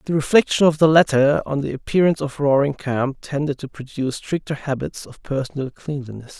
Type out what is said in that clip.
The reflection of the latter on the appearance of Roaring Camp tended to produce stricter habits of personal cleanliness.